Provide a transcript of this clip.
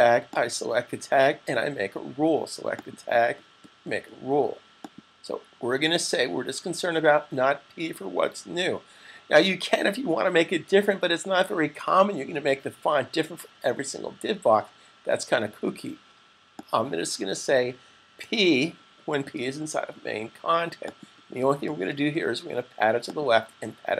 tag, I select the tag, and I make a rule. Select the tag, make a rule. So we're going to say we're just concerned about not P for what's new. Now you can if you want to make it different, but it's not very common. You're going to make the font different for every single div box. That's kind of kooky. I'm just going to say P when P is inside of main content. The only thing we're going to do here is we're going to pad it to the left and pad it